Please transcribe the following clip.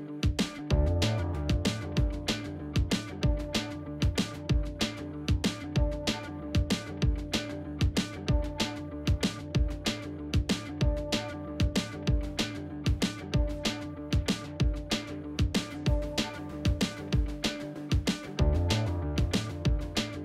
(no speech)